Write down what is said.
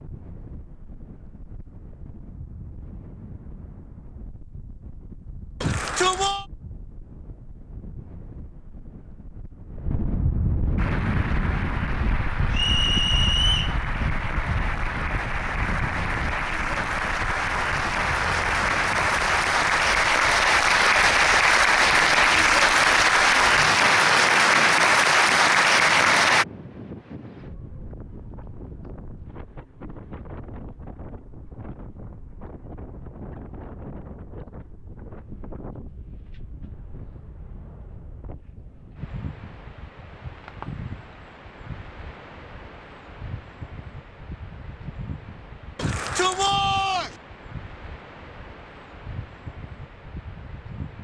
Come on!